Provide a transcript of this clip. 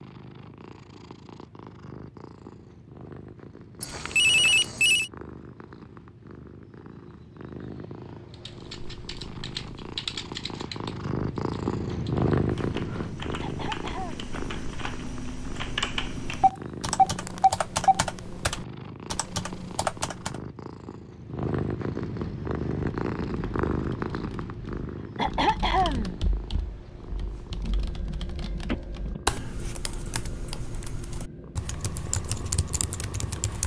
(no speech)